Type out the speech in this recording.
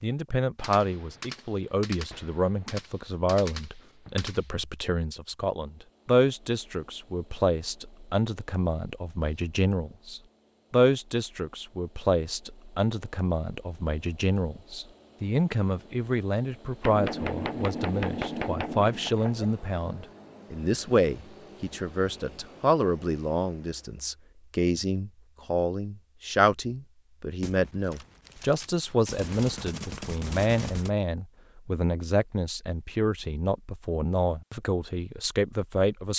The Independent Party was equally odious to the Roman Catholics of Ireland and to the Presbyterians of Scotland. Those districts were placed under the command of major generals. The income of every landed proprietor was diminished by 5 shillings in the pound. In this way he traversed a tolerably long distance, gazing, calling, shouting, but he met no. Justice was administered between man and man with an exactness and purity not before known. Difficulty escaped the fate of a